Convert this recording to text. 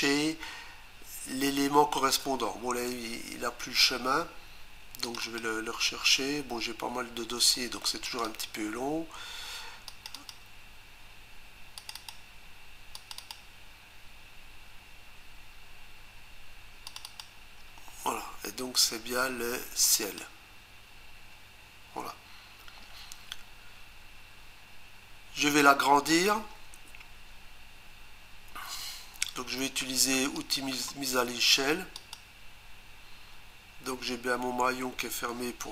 ajouter l'élément correspondant. Bon là il n'a plus le chemin, donc je vais le rechercher. Bon, j'ai pas mal de dossiers, donc c'est toujours un petit peu long. Voilà, et donc c'est bien le ciel. Voilà. Je vais l'agrandir. Donc je vais utiliser outil mise à l'échelle. Donc j'ai bien mon maillon qui est fermé pour